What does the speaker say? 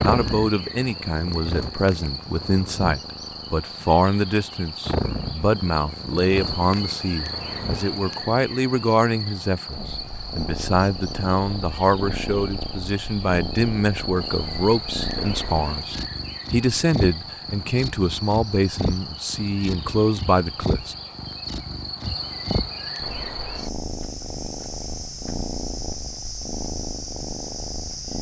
Not a boat of any kind was at present within sight, but far in the distance Budmouth lay upon the sea, as it were quietly regarding his efforts, and beside the town the harbour showed its position by a dim meshwork of ropes and spars. He descended and came to a small basin of sea enclosed by the cliffs.